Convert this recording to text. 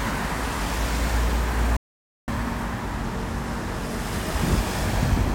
(no speech)